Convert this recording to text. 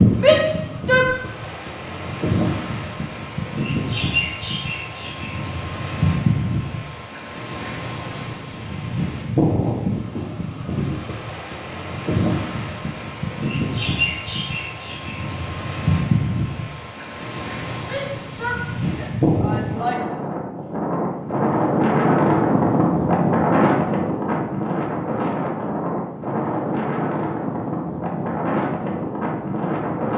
Mr. Mr. Yes, I'm like.